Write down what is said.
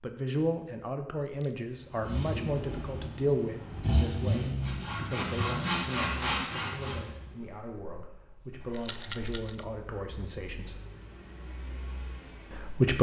but visual and auditory images are much more difficult to deal with in this way because they lack the connection to physical events in the outer world which belong to visual and auditory sensations.